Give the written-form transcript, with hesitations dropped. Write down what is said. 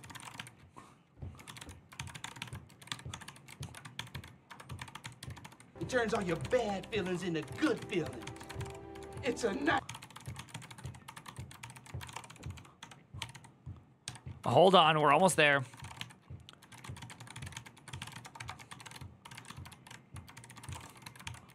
It turns all your bad feelings into good feelings. It's a nice... Hold on, we're almost there.